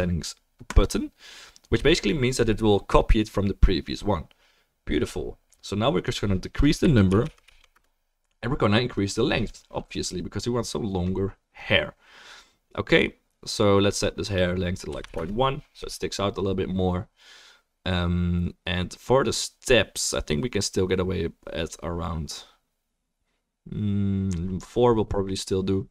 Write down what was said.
settings button, which basically means that it will copy it from the previous one. Beautiful. So now we're just going to decrease the number, and we're going to increase the length, obviously, because we want some longer hair. Okay, so let's set this hair length to like 0.1, so it sticks out a little bit more. And for the steps, I think we can still get away at around 4 will probably still do.